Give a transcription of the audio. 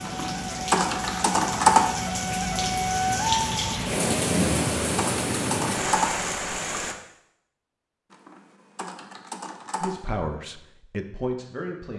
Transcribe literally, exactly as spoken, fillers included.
This powers. It points very plainly.